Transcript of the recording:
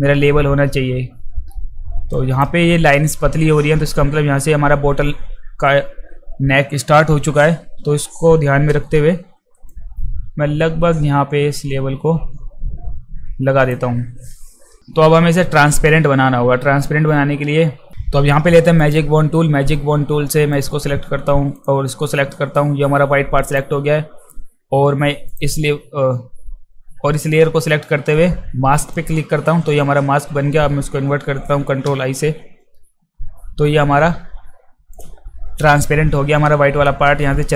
मेरा लेवल होना चाहिए। तो यहाँ पे ये लाइन्स पतली हो रही हैं, तो इसका मतलब यहाँ से हमारा बोतल का नेक स्टार्ट हो चुका है। तो इसको ध्यान में रखते हुए मैं लगभग यहाँ पे इस लेवल को लगा देता हूँ। तो अब हमें इसे ट्रांसपेरेंट बनाना होगा। ट्रांसपेरेंट बनाने के लिए तो अब यहाँ पे लेते हैं magic wand tool. Magic wand tool से मैं इसको सेलेक्ट करता हूँ और इसको सेलेक्ट करता हूँ। ये हमारा वाइट पार्ट सेलेक्ट हो गया है और मैं इस लेयर को सिलेक्ट करते हुए मास्क पे क्लिक करता हूँ। तो ये हमारा मास्क बन गया। अब मैं इसको इन्वर्ट करता हूँ कंट्रोल आई से। तो ये हमारा ट्रांसपेरेंट हो गया। हमारा वाइट वाला पार्ट यहाँ से